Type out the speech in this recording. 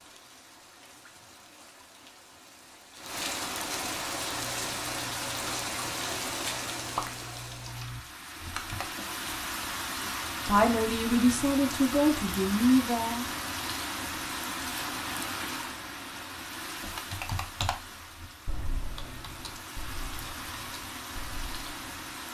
Finally, we decided to go to Geneva.